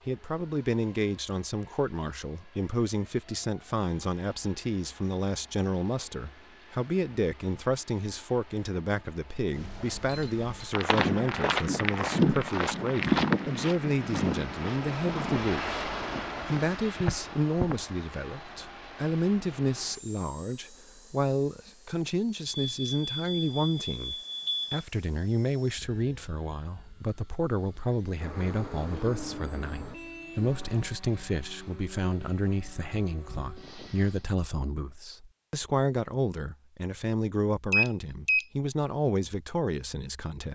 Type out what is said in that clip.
He had probably been engaged on some court-martial, imposing 50-cent fines on absentees from the last general muster. Howbeit Dick, in thrusting his fork into the back of the pig, bespattered the officer's regimentals with some of the superfluous gravy. "Observe, ladies and gentlemen, the head of the wolf. Combativeness enormously developed, alimentiveness large, while conscientiousness is entirely wanting. After dinner you may wish to read for a while, but the porter will probably have made up all the berths for the night. The most interesting fish will be found underneath the hanging clock, near the telephone booths." The squire got older, and a family grew up around him. He was not always victorious in his contests.